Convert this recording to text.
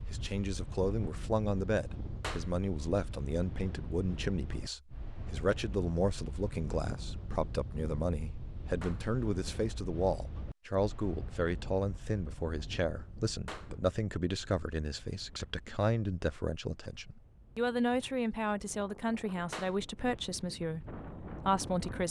His changes of clothing were flung on the bed. His money was left on the unpainted wooden chimney-piece. His wretched little morsel of looking-glass, propped up near the money, had been turned with its face to the wall. Charles Gould, very tall and thin before his chair, listened, but nothing could be discovered in his face except a kind and deferential attention. "You are the notary empowered to sell the country house that I wish to purchase, monsieur?" asked Monte Cristo.